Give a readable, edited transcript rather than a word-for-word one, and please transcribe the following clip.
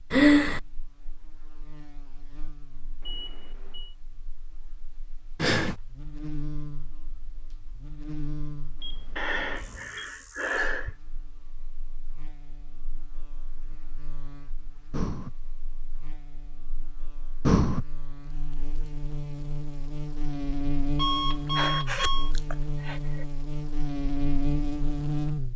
(no speech)